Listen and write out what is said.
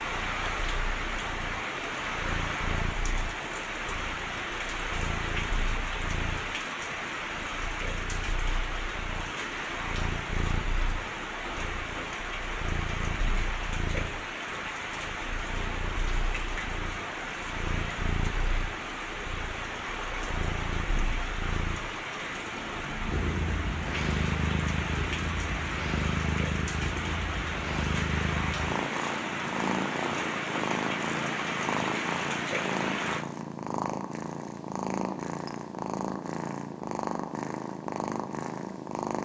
(no speech)